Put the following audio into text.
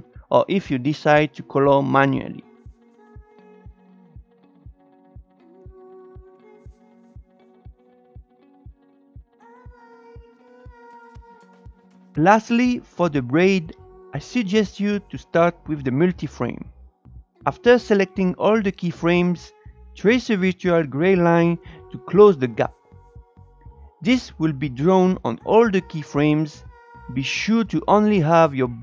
or if you decide to color manually. Lastly, for the braid, I suggest you to start with the multi-frame. After selecting all the keyframes, trace a virtual gray line to close the gap. This will be drawn on all the keyframes. Be sure to only have your